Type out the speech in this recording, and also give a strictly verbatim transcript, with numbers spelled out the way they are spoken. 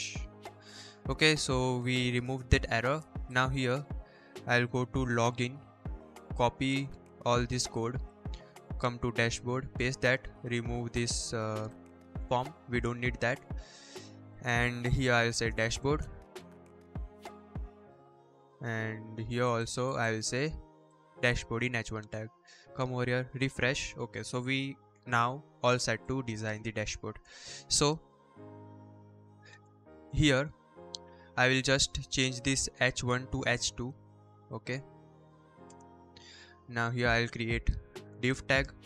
Okay, so we removed that error. Now here I'll go to login, copy all this code, come to dashboard, paste that, remove this uh, form, we don't need that, and here I'll say dashboard, and here also I will say dashboard in H one tag. Come over here, refresh. Okay, so we now all set to design the dashboard. So here I will just change this H one to H two. Okay, now here I'll create div tag,